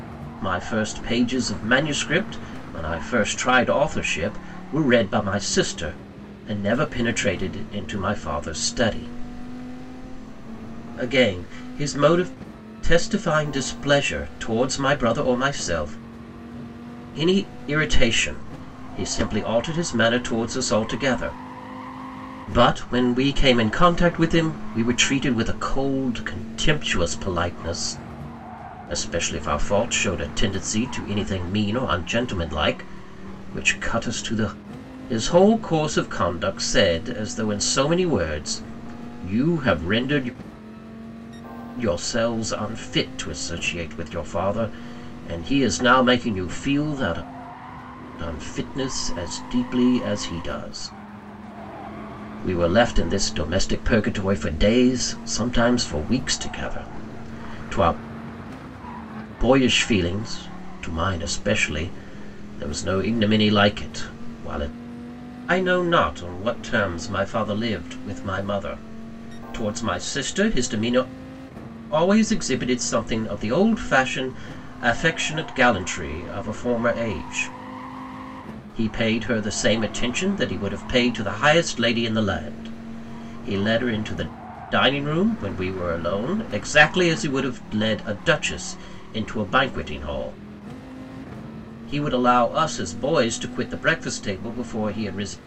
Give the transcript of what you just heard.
My first pages of manuscript, when I first tried authorship, were read by my sister, and never penetrated into my father's study. Again, his mode of testifying displeasure towards my brother or myself, any irritation, he simply altered his manner towards us altogether. But, when we came in contact with him, we were treated with a cold, contemptuous politeness, especially if our faults showed a tendency to anything mean or ungentlemanlike, which cut us to the... His whole course of conduct said, as though in so many words, "You have rendered yourselves unfit to associate with your father, and he is now making you feel that unfitness as deeply as he does." We were left in this domestic purgatory for days, sometimes for weeks together. To our boyish feelings, to mine especially, there was no ignominy like it, while I know not on what terms my father lived with my mother. Towards my sister, his demeanour always exhibited something of the old-fashioned, affectionate gallantry of a former age. He paid her the same attention that he would have paid to the highest lady in the land. He led her into the dining-room when we were alone, exactly as he would have led a duchess into a banqueting hall. He would allow us as boys to quit the breakfast table before he had risen